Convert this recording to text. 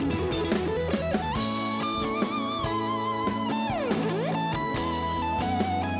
(no speech)